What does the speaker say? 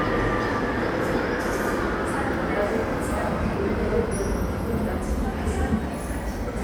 (no speech)